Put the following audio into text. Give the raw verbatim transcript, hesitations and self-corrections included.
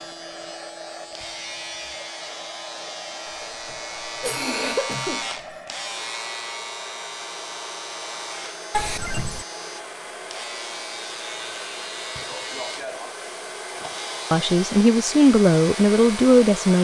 And he was soon below in a little duodecimo